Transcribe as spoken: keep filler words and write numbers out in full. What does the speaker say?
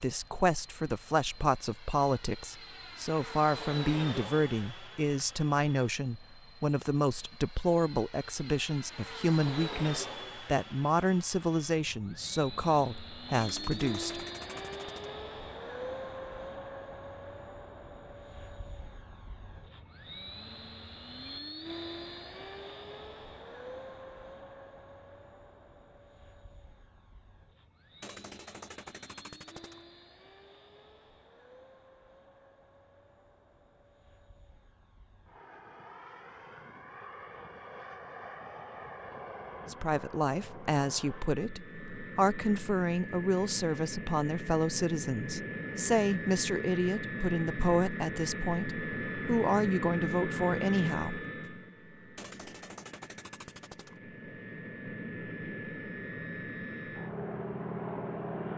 This quest for the fleshpots of politics, so far from being diverting, is, to my notion, one of the most deplorable exhibitions of human weakness that modern civilization, so-called, has produced. Private life, as you put it, are conferring a real service upon their fellow citizens. Say, Mister Idiot, put in the poet at this point, who are you going to vote for anyhow?